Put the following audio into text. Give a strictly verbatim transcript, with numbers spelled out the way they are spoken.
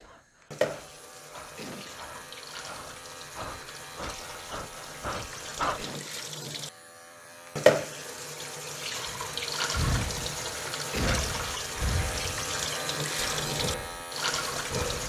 (no speech)